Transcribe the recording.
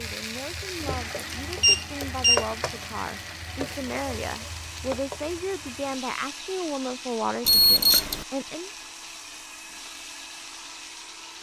American loved a beautiful scene by the well of Sychar in Samaria, where the Savior began by asking a woman for water to drink. And in